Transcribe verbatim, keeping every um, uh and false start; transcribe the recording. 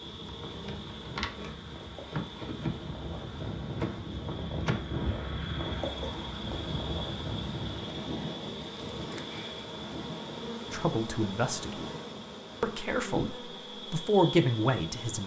Trouble to investigate. Be careful before giving way to his